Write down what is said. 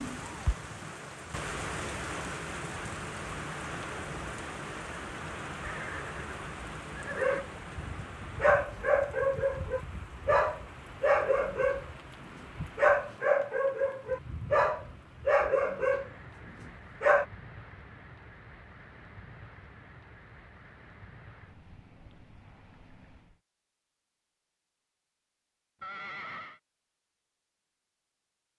(no speech)